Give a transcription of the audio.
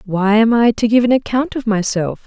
Why am I to give an account of myself?